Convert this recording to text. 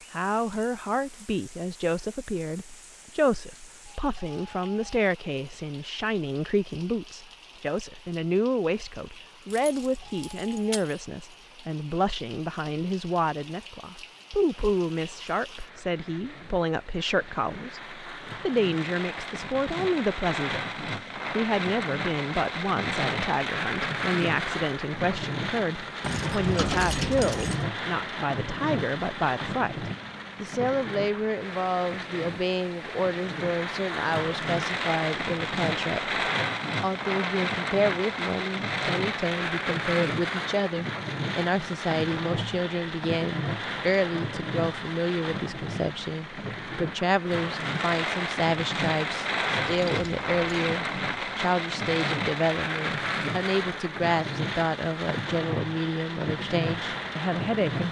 How her heart beat as Joseph appeared. Joseph, puffing from the staircase in shining, creaking boots. Joseph in a new waistcoat, red with heat and nervousness, and blushing behind his wadded neckcloth. "Pooh-pooh, Miss Sharp," said he, pulling up his shirt-collars. "The danger makes the sport only the pleasanter." He had never been but once at a tiger hunt when the accident in question occurred, when he was half killed, not by the tiger, but by the fright. The sale of labor involves the obeying of orders during certain hours specified in the contract. All things being compared with money can in turn be compared with each other. In our society, most children begin early to grow familiar with this conception, but travelers find some savage tribes still in the earlier childish stage of development, unable to grasp the thought of a general medium of exchange. I had a headache.